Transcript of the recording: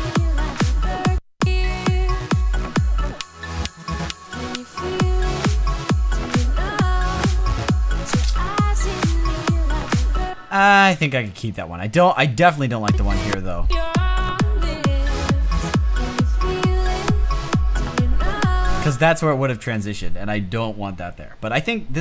I think I could keep that one. I definitely don't like the one here though. Because that's where it would have transitioned, and I don't want that there. But I think